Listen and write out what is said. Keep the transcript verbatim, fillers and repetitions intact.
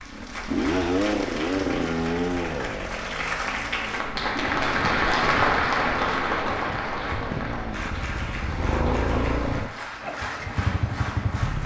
(no speech)